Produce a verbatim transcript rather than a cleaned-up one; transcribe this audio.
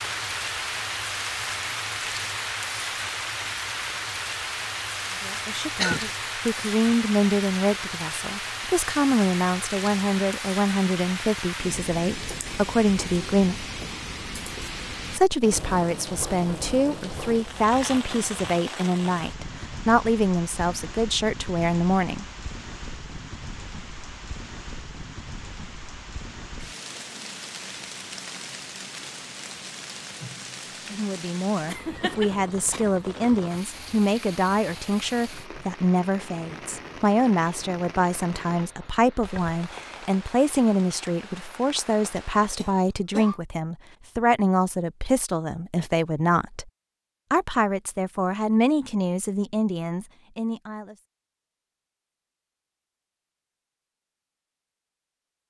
A shipwright, who careened, mended, and rigged the vessel. This commonly amounts to one hundred or one hundred fifty pieces of eight, according to the agreement. Such of these pirates will spend two or three thousand pieces of eight in a night, not leaving themselves a good shirt to wear in the morning. And would be more if we had the skill of the Indians, who make a dye or tincture that never fades. My own master would buy sometimes a pipe of wine, and placing it in the street would force those that passed by to drink with him, threatening also to pistol them if they would not. Our pirates, therefore, had many canoes of the Indians in the Isle of